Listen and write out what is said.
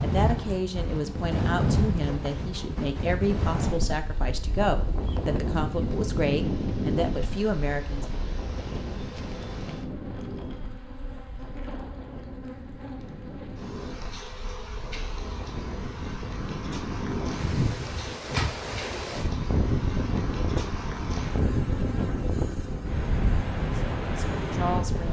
At that occasion, it was pointed out to him that he should make every possible sacrifice to go, that the conflict was great, and that but few Americans Charles